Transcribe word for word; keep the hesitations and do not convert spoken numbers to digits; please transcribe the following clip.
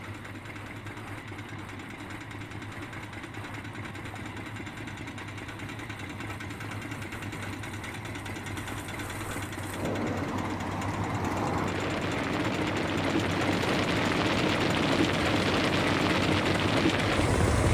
(no speech)